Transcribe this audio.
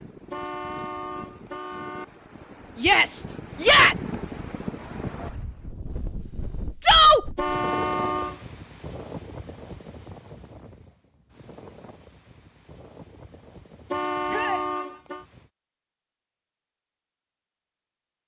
Yes! Yes! No!